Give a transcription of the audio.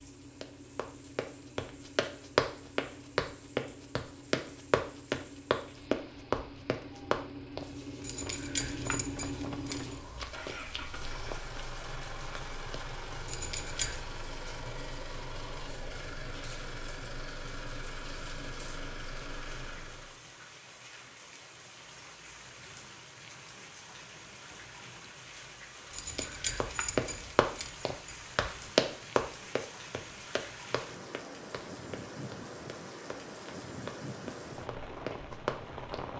(no speech)